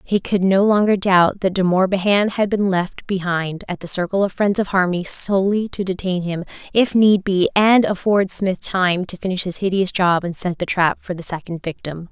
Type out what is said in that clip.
He could no longer doubt that De Morbihan had been left behind at the Circle of Friends of Harmony solely to detain him, if need be, and afford Smith time to finish his hideous job and set the trap for the second victim.